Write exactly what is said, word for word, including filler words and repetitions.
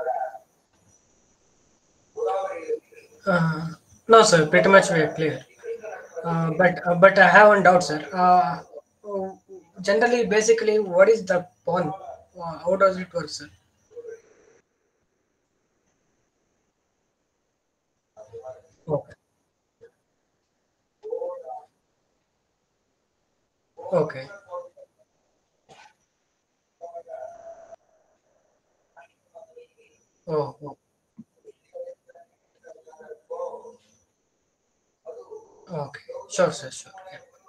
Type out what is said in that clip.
Uh, no, sir. Pretty much we are clear. Uh, but uh, but I have one doubt, sir. Uh, generally, basically, what is the pawn? Uh, how does it work, sir? Okay. Okay. Oh. Oh. Okay. Sure, sir. Sure. Yeah.